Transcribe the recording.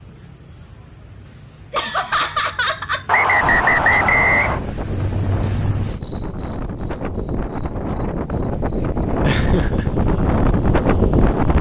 (no speech)